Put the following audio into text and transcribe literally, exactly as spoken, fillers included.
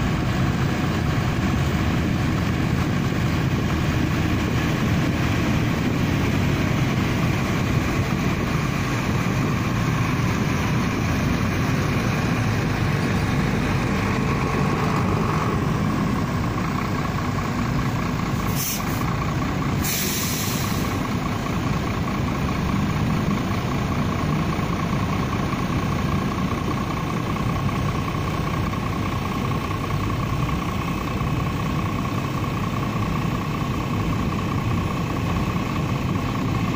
(no speech)